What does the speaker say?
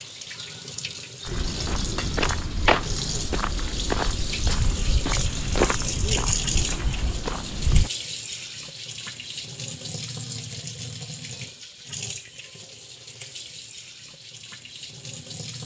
(no speech)